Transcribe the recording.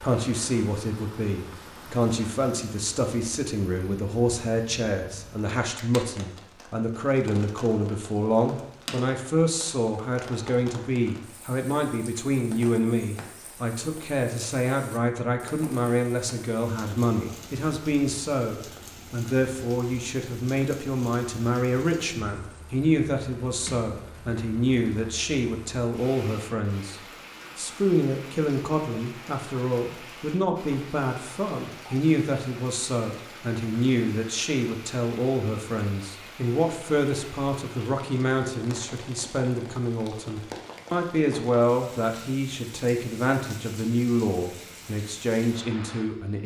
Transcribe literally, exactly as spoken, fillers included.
Can't you see what it would be? Can't you fancy the stuffy sitting room with the horsehair chairs and the hashed mutton and the cradle in the corner before long? When I first saw how it was going to be, how it might be between you and me, I took care to say outright that I couldn't marry unless a girl had money. It has been so, and therefore you should have made up your mind to marry a rich man. He knew that it was so, and he knew that she would tell all her friends. Spooning at Killancodlem, after all, would not be bad fun. He knew that it was so, and he knew that she would tell all her friends. In what furthest part of the Rocky Mountains should he spend the coming autumn? It might be as well that he should take advantage of the new law and exchange into an